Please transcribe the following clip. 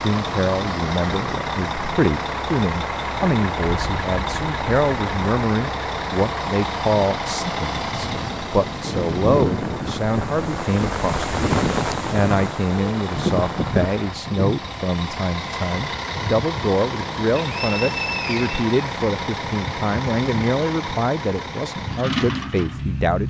Seeing Carol, you remember, was pretty when humming voice he had. Soon Carol was murmuring what they call sibilants, but so low that the sound hardly came across the room. And I came in with a soft bass note from time to time. A double door with a grill in front of it, he repeated for the 15th time. Rangan merely replied that it wasn't our good faith he doubted,